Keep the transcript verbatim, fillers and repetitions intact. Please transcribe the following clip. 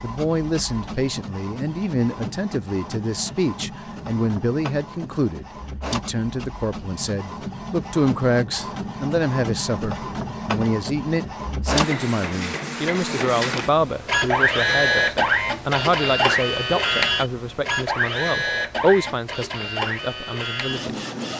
The boy listened patiently and even attentively to this speech, and when Billy had concluded, he turned to the corporal and said, "Look to him, Craggs, and let him have his supper, and when he has eaten it, send him to my room." You know Mister Durrell is a barber, who is also a hairdresser, and I hardly like to say a doctor, out of respect to Mister Manuel, always finds customers in these upper Amazon villages.